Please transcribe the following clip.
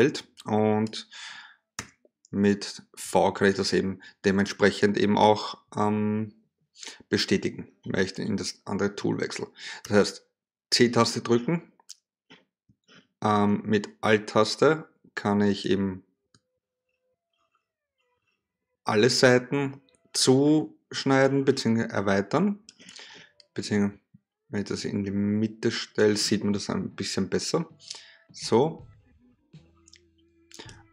und mit V kann ich das eben dementsprechend eben auch bestätigen, wenn ich in das andere Tool wechsle. Das heißt, C-Taste drücken, mit Alt-Taste kann ich eben alle Seiten zuschneiden bzw. erweitern, beziehungsweise wenn ich das in die Mitte stelle, sieht man das ein bisschen besser. So.